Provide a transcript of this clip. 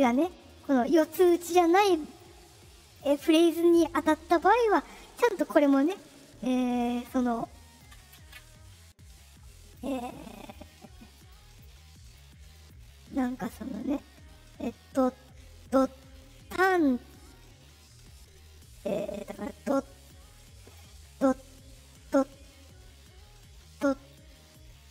がね、この四つ打ちじゃないフレーズに当たった場合は、ちゃんとこれもね、なんかそのね、タン、だから